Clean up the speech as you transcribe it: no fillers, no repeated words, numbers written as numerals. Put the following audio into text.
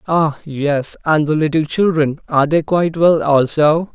Ah, yes, and the little children, are they quite well also?